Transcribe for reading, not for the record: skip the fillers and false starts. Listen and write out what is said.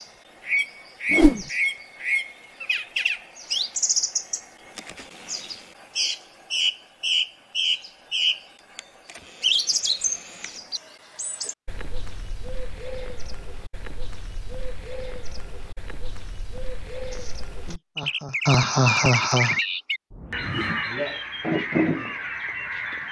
Hahaha.